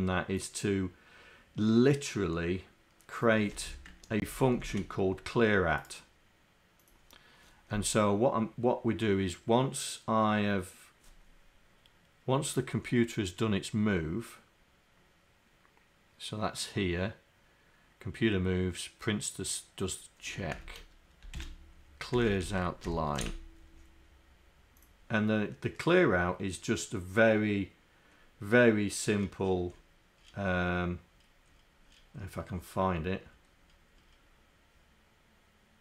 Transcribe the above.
that is to literally create a function called clear_at. And so what we do is once the computer has done its move, so that's here, computer moves, prints does check, clears out the line. And the clear out is just a very, very simple, if I can find it,